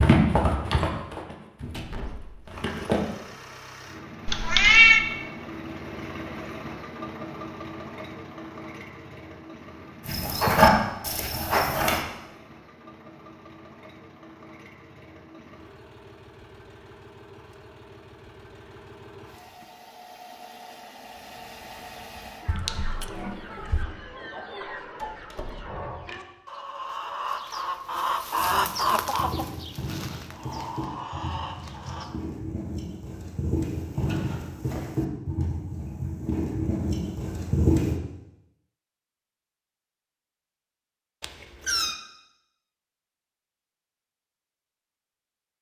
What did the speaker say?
(no speech)